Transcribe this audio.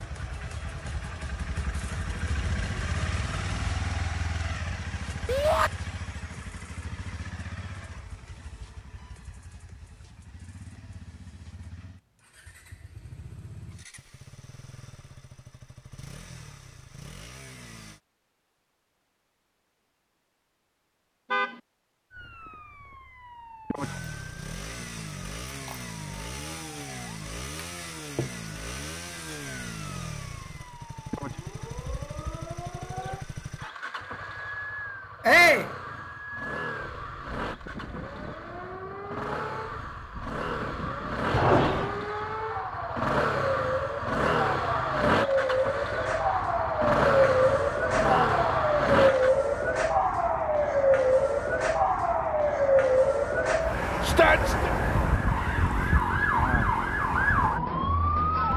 What? Hey! Start!